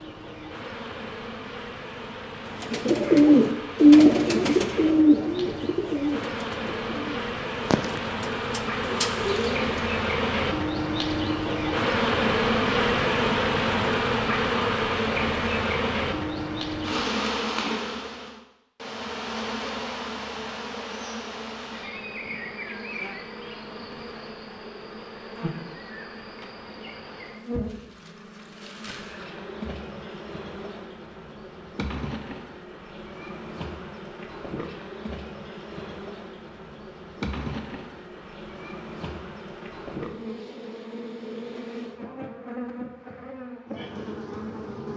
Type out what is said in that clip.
(no speech)